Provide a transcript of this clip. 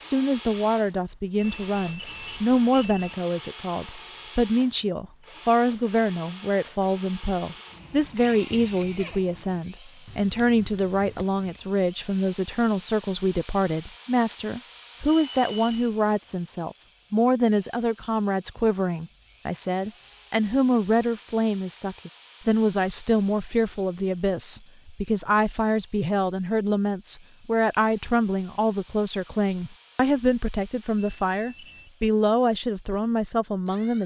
Soon as the water doth begin to run, no more Benico is it called, but Mincio, far as Governo, where it falls in Po. This very easily did we ascend, and turning to the right along its ridge, from those eternal circles we departed. "Master, who is that one who writhes himself more than his other comrades quivering?" I said, "and whom a redder flame is sucking?" Then was I still more fearful of the abyss, because I fires beheld and heard laments, whereat I trembling all the closer cling. Should I have been protected from the fire? Below I should have thrown myself among them